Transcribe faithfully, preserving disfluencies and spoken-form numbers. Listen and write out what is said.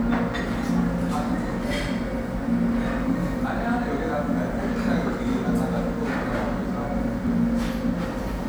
(no speech)